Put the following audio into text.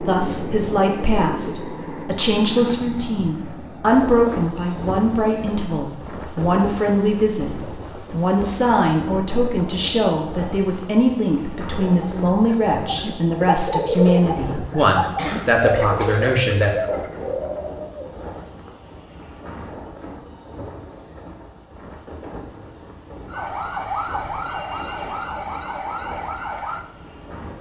Thus his life passed, a changeless routine, unbroken by one bright interval, one friendly visit, one sign or token to show that there was any link between this lonely wretch and the rest of humanity. One, that the popular notion that